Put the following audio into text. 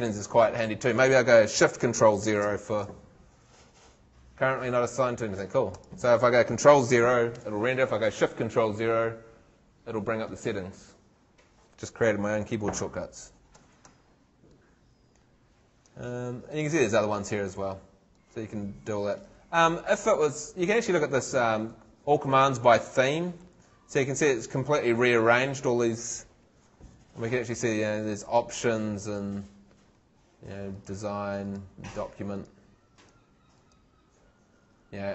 is quite handy too. Maybe I'll go Shift-Control-0 for currently not assigned to anything. Cool. So if I go Control-0, it'll render. If I go Shift-Control-0, it'll bring up the settings. Just created my own keyboard shortcuts. And you can see there's other ones here as well. So you can do all that. If it was, you can actually look at this all commands by theme. So you can see it's completely rearranged all these. We can actually see there's options and design, document.